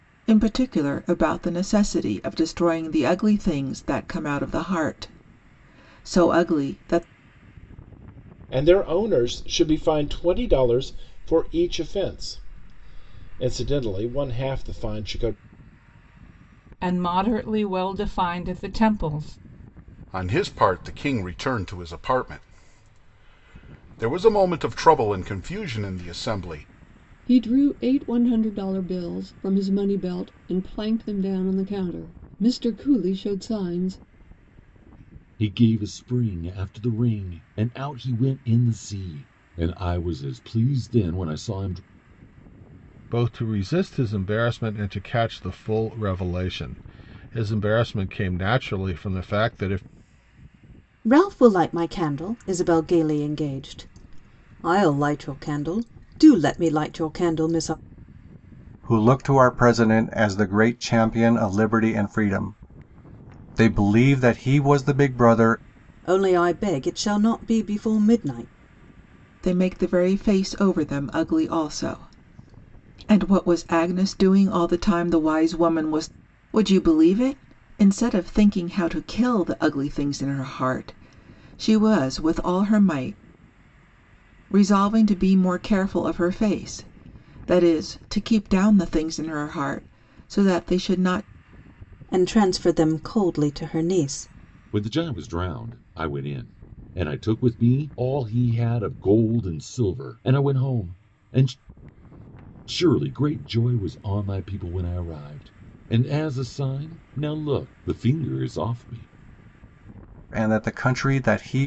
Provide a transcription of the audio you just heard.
in particular about the necessity of destroying the ugly things that come out of the heart, so ugly that and their owners should be fined $20 for each offense. Incidentally, 1/2 the fine should go and moderately well defined at the temples. On his part, the king returned to his apartment. There was a moment of trouble and confusion in the assembly. He drew 8 $100 bills from his money belt and planked them down on the counter. Mr. Cooley showed signs. He gave a spring after the ring, and out he went in the sea. And I was as pleased then when I saw him, both to resist his embarrassment and to catch the full revelation. His embarrassment came naturally from the fact that if Ralph will light my candle, Isabel gaily engaged. I'll light your candle. Do let me light your candle, Miss who looked to our president as the great champion of liberty and freedom. They believed that he was the big brother. Only I beg it shall not be before midnight. They make the very face over them ugly also. And what was Agnes doing all the time the wise woman was, would you believe it? Instead of thinking how to kill the ugly things in her heart, she was, with all her might, resolving to be more careful of her face, that is, to keep down the things in her heart, so that they should not, and transfer them coldly to her niece. When the giant was drowned, I went in, and I took with me all he had of gold and silver, and I went home, and surely great joy was on my people when I arrived. And as a sign, now look, the finger is off me. And that the country that he